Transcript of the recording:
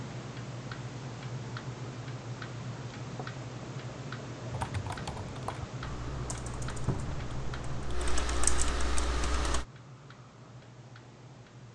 (no speech)